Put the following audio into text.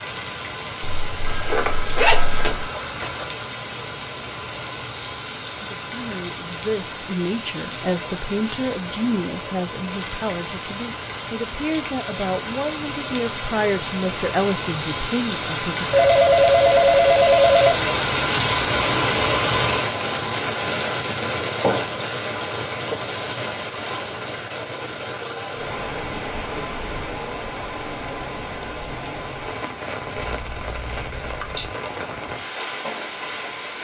The pattern exists in nature, as the painter of genius has in his power to produce. It appears that about 100 years prior to Mr. Ellis's attainment of his